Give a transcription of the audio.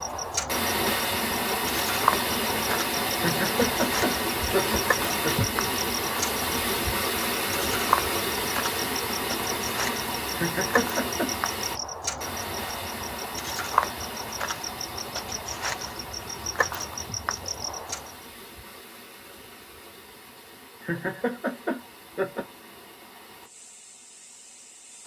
(no speech)